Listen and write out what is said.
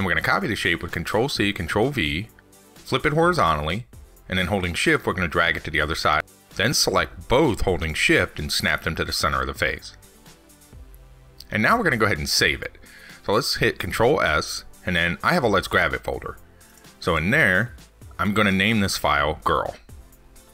And we're going to copy the shape with Control-C, Control-V, flip it horizontally, and then holding Shift, we're going to drag it to the other side. Then select both holding Shift and snap them to the center of the face. And now we're going to go ahead and save it. So let's hit Control-S, and then I have a Let's Grab It folder. So in there, I'm going to name this file Girl.